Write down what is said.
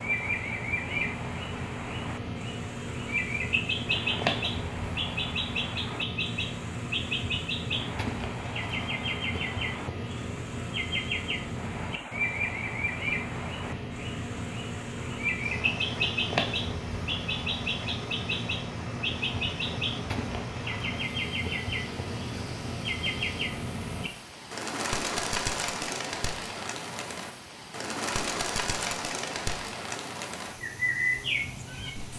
(no speech)